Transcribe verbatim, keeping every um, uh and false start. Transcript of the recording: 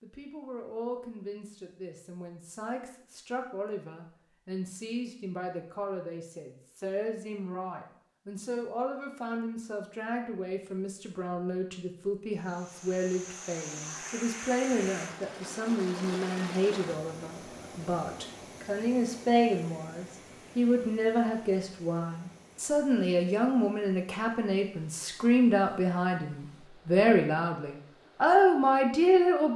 The people were all convinced of this, and when Sikes struck Oliver and seized him by the collar, they said, "Serves him right." And so Oliver found himself dragged away from Mister Brownlow to the filthy house where lived Phelim. It was plain enough that for some reason the man hated Oliver, but, cunning as Phelim was, he would never have guessed why. Suddenly a young woman in a cap and apron screamed out behind him, very loudly, "Oh, my dear little